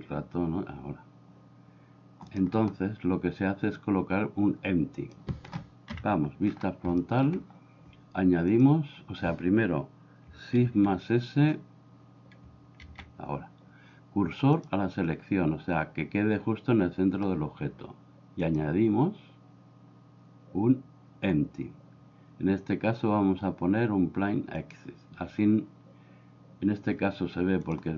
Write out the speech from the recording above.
ratón, ahora. Entonces lo que se hace es colocar un empty. Vamos, vista frontal, añadimos, o sea, primero Shift más S, ahora, cursor a la selección, o sea, que quede justo en el centro del objeto. Y añadimos un empty. En este caso vamos a poner un plain axis. Así, en este caso se ve porque